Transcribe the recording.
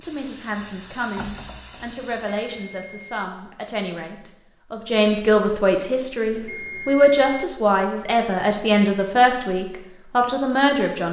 to Mrs. Hanson's coming, and to revelations as to some, at any rate, of James Gilverthwaite's history, we were just as wise as ever at the end of the first week after the murder of John